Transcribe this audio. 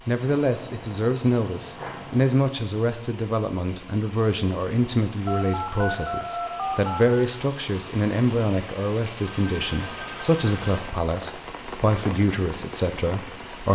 Nevertheless, it deserves notice, inasmuch as arrested development and reversion are intimately related processes, that various structures in an embryonic or arrested condition, such as a cleft palate, bifid uterus, etc., or